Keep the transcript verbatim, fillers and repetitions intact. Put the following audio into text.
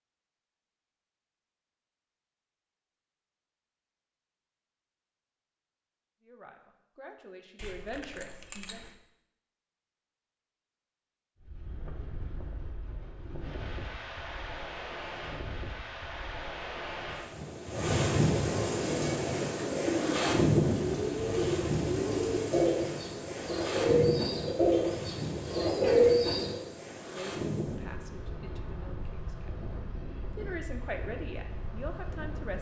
The arrival. Congratulations, you're adventurous. Advent passage into the Gnome King's capital. Dinner isn't quite ready yet. You'll have time to rest